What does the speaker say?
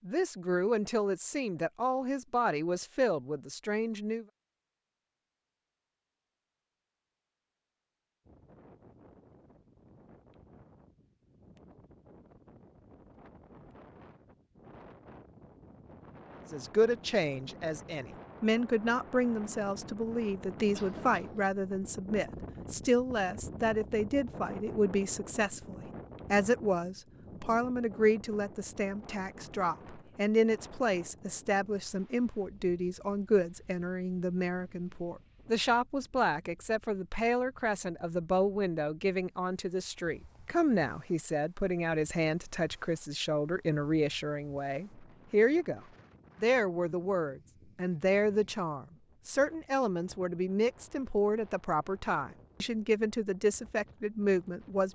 This grew until it seemed that all his body was filled with the strange new. As good a change as any. Men could not bring themselves to believe that these would fight rather than submit, still less that if they did fight it would be successfully. As it was, Parliament agreed to let the stamp tax drop, and in its place establish some import duties on goods entering the American port. The shop was black except for the paler crescent of the bow window giving onto the street. "Come now," he said, putting out his hand to touch Chris's shoulder in a reassuring way. "Here you go." There were the words, and there the charm. Certain elements were to be mixed and poured at the proper time. The given to the disaffected movement was